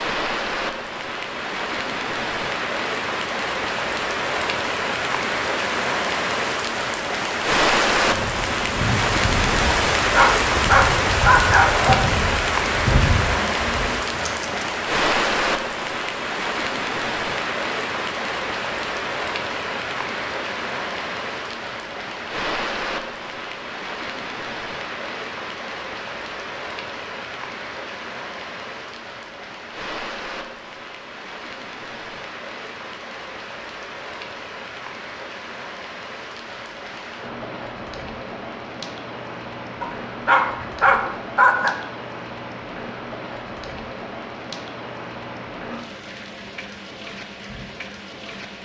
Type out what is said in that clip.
(no speech)